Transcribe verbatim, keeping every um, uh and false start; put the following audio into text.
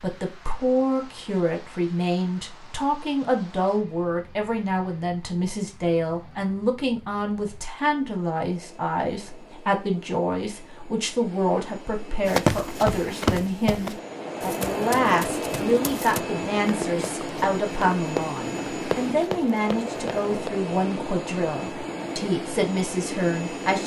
But the poor curate remained, talking a dull word every now and then to Missus Dale, and looking on with tantalized eyes at the joys which the world had prepared for others than him. At last, Lily got the dancers out upon the lawn, and then we managed to go through one quadrille. "Tea," said Missus Hearn, as